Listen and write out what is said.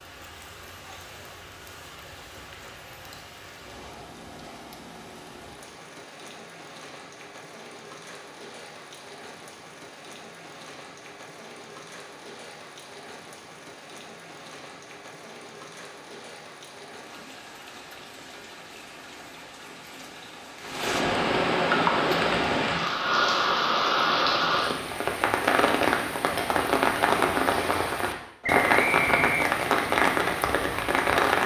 (no speech)